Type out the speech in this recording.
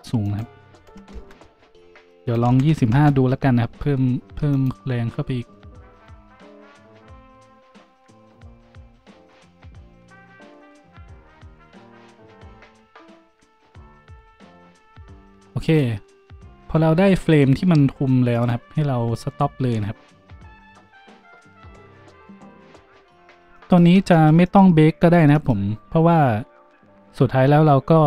สูงนะครับเดี๋ยวลอง25ดูแล้วกันนะครับเพิ่มแรงเข้าไปอีกโอเคพอเราได้เฟรมที่มันคุมแล้วนะครับให้เราสต็อปเลยนะครับตอนนี้จะไม่ต้องเบรกก็ได้นะครับผมเพราะว่าสุดท้ายแล้วเราก็